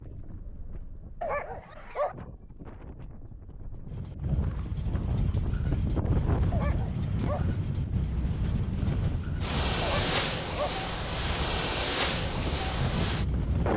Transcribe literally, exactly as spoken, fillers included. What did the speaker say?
(no speech)